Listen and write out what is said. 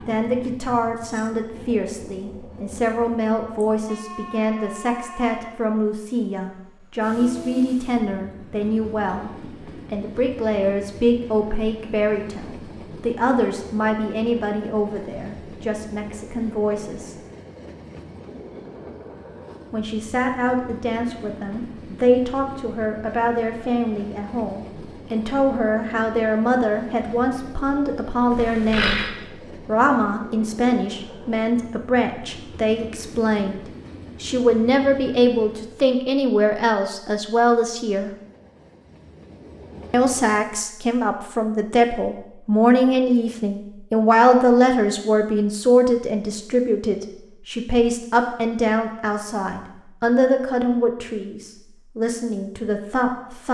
Then the guitar sounded fiercely, and several male voices began the sextet from Lucia, Johnny's reedy tenor they knew well, and the bricklayer's big opaque baritone. The others might be anybody over there, just Mexican voices. When she sat out the dance with them, they talked to her about their family at home, and told her how their mother had once punned upon their name. Rama in Spanish meant a branch, they explained. She would never be able to think anywhere else as well as here. Mail sacks came up from the depot morning and evening, and while the letters were being sorted and distributed, she paced up and down outside, under the cottonwood trees, listening to the thump, thump